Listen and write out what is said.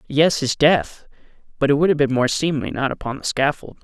Yes, his death, but it would have been more seemly not upon the scaffold.